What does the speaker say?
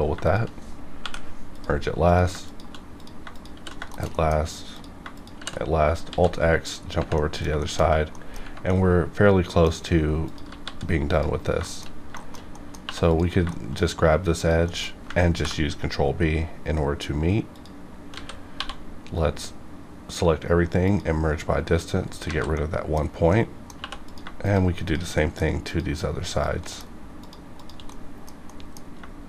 with that. Merge at last, Alt X, jump over to the other side, and we're fairly close to being done with this. So we could just grab this edge and just use Control B in order to meet. Let's select everything and merge by distance to get rid of that one point, and we could do the same thing to these other sides.